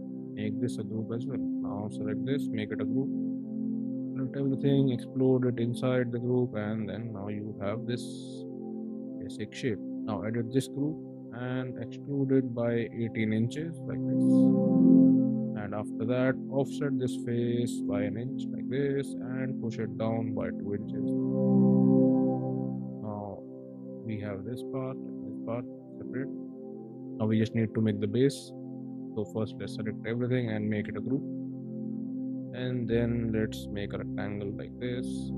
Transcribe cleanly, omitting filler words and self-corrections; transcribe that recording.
make this a group as well. Now select this, make it a group, select everything, explode it inside the group, and then now you have this basic shape. Now edit this group and extrude it by 18 inches like this, and after that offset this face by an inch like this and push it down by 2 inches. Now we have this part separate. Now we just need to make the base. So first let's select everything and make it a group, and then let's make a rectangle like this.